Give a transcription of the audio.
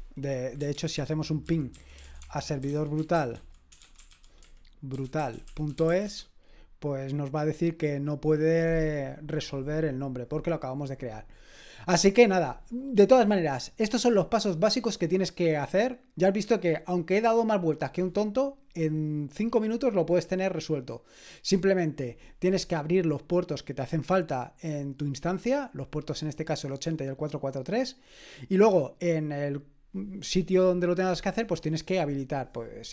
De hecho, si hacemos un ping a servidor brutal.es, pues nos va a decir que no puede resolver el nombre porque lo acabamos de crear. Así que nada, de todas maneras, estos son los pasos básicos que tienes que hacer. Ya has visto que, aunque he dado más vueltas que un tonto, en 5 minutos lo puedes tener resuelto. Simplemente tienes que abrir los puertos que te hacen falta en tu instancia, los puertos en este caso el 80 y el 443, y luego en el sitio donde lo tengas que hacer, pues tienes que habilitar pues